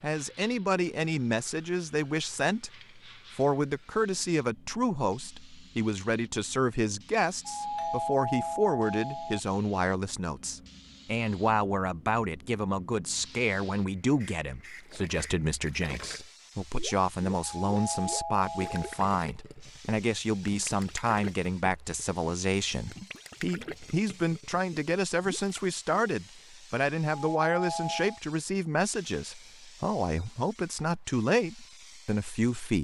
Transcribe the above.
Has anybody any messages they wish sent? For with the courtesy of a true host, he was ready to serve his guests before he forwarded his own wireless notes. And while we're about it, give him a good scare when we do get him, suggested Mr. Jenks. We'll put you off in the most lonesome spot we can find, and I guess you'll be some time getting back to civilization. He's been trying to get us ever since we started, but I didn't have the wireless in shape to receive messages. Oh, I hope it's not too late. In a few feet,